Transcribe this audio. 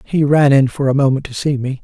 He ran in for a moment to see me.